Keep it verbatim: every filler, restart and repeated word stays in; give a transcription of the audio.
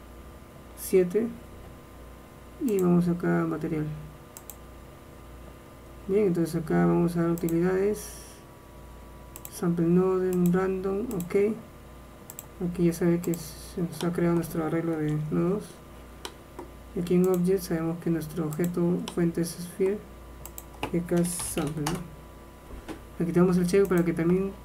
siete y vamos acá a material. Bien, entonces acá vamos a dar utilidades, sample node, random, ok. Aquí ya sabe que se nos ha creado nuestro arreglo de nodos. Aquí en object sabemos que nuestro objeto fuente es sphere, que acá es sample, ¿no? Aquí tenemos el check para que también